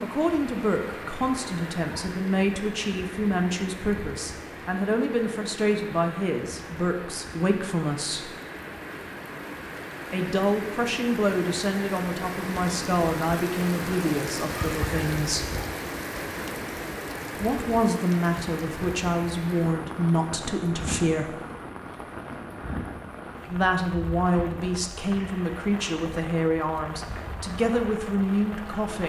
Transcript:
According to Burke, constant attempts had been made to achieve Fu Manchu's purpose, and had only been frustrated by his, Burke's, wakefulness. A dull, crushing blow descended on the top of my skull, and I became oblivious of little things. What was the matter with which I was warned not to interfere? That of a wild beast came from the creature with the hairy arms, together with renewed coughing